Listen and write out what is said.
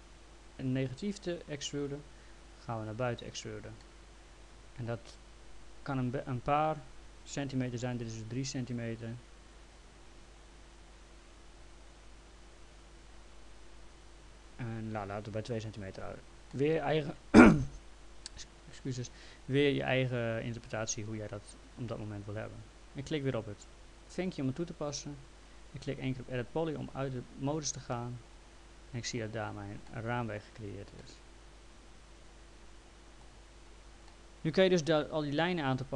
een negatief te extruden, gaan we naar buiten extruden. En dat kan een paar centimeter zijn. Dit is dus 3 centimeter. En laten we bij 2 centimeter houden. Weer eigen excuses. Weer je eigen interpretatie hoe jij dat op dat moment wil hebben. Ik klik weer op het vinkje om het toe te passen. Ik klik 1 keer op Edit Poly om uit de modus te gaan. En ik zie dat daar mijn raamweg gecreëerd is. Nu kun je dus al die lijnen aan